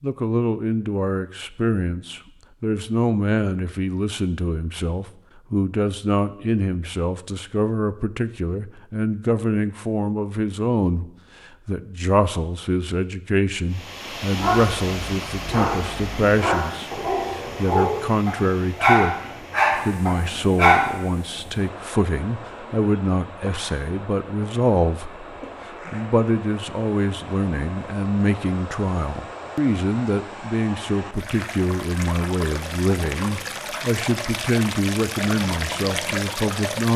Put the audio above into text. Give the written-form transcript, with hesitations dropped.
look a little into our experience. There's no man, if he listen to himself, who does not in himself discover a particular and governing form of his own that jostles his education and wrestles with the tempest of passions that are contrary to it. Could my soul once take footing, I would not essay, but resolve. But it is always learning and making trial. Reason that, being so particular in my way of living, I should pretend to recommend myself to the public knowledge.